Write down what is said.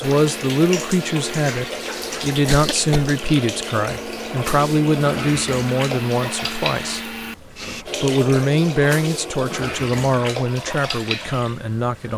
was the little creature's habit, it did not soon repeat its cry, and probably would not do so more than once or twice, but would remain bearing its torture till the morrow, when the trapper would come and knock it